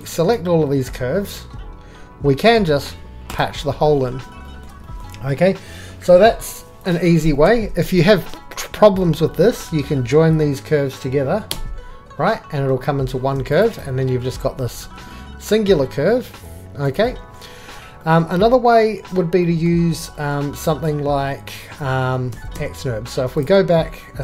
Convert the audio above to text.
select all of these curves, we can just patch the hole in. Okay, so that's an easy way. If you have problems with this, you can join these curves together, right, and it'll come into one curve, and then you've just got this singular curve. Okay, another way would be to use something like Xnurb. So if we go back